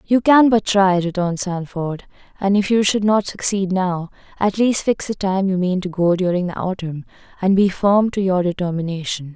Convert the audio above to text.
You can but try, returned Sanford, and if you should not succeed now, at least fix the time you mean to go during the autumn, and be firm to your determination.